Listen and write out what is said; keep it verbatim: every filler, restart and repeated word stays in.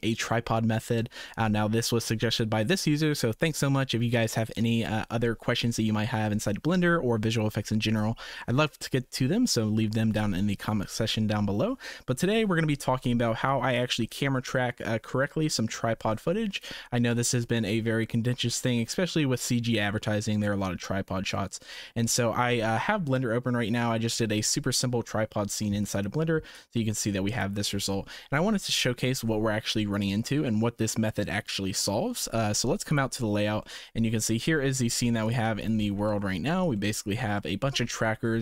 a tripod method. Uh, now this was suggested by this user, so thanks so much. If you guys have any uh, other questions that you might have inside Blender or visual effects in general, I'd love to get to them, so leave them down in the comment section down below. But today we're going to be talking about how I actually camera track uh, correctly some tripod footage. I know this has been a very contentious thing, especially with C G advertising. There are a lot of tripod shots, and so I uh, have Blender open right now. I just did a super simple tripod scene inside of Blender, so you can see that we have this result, and I wanted to showcase what we're actually running into and what this method actually solves. Uh, so let's come out to the layout, and you can see here is the scene that we have in the world right now. We basically have a bunch of trackers